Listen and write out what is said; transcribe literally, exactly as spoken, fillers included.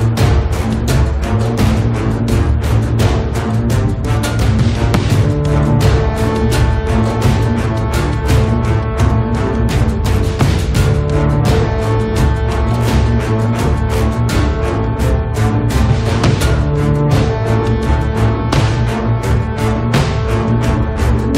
(no speech)